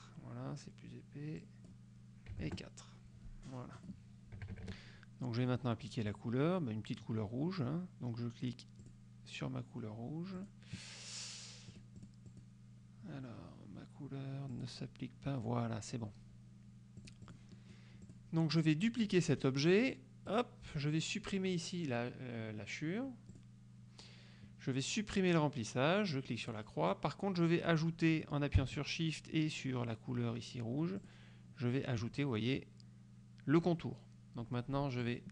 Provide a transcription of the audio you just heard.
Voilà, c'est plus épais. Et 4. Voilà. Donc je vais maintenant appliquer la couleur, une petite couleur rouge. Hein. Donc je clique sur ma couleur rouge. Alors, ma couleur ne s'applique pas. Voilà, c'est bon. Donc je vais dupliquer cet objet. Hop, je vais supprimer ici la chure. Je vais supprimer le remplissage. Je clique sur la croix. Par contre, je vais ajouter, en appuyant sur Shift et sur la couleur ici rouge, je vais ajouter, vous voyez, le contour. Donc maintenant, je vais